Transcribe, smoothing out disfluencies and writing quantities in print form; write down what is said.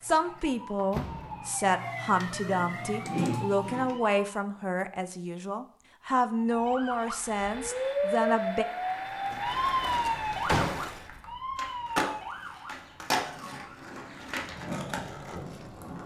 Some people, said Humpty Dumpty, looking away from her as usual, have no more sense than a baby.